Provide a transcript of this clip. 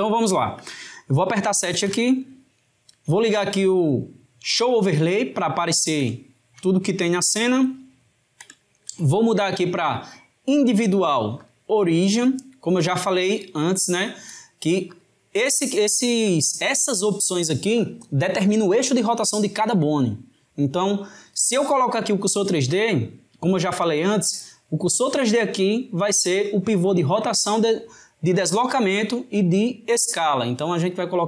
Então vamos lá. Eu vou apertar Set aqui. Vou ligar aqui o Show Overlay para aparecer tudo que tem na cena. Vou mudar aqui para Individual Origin. Como eu já falei antes, né? Que essas opções aqui determinam o eixo de rotação de cada bone. Então, se eu colocar aqui o cursor 3D, como eu já falei antes, o cursor 3D aqui vai ser o pivô de rotação, de deslocamento e de escala. Então, a gente vai colocar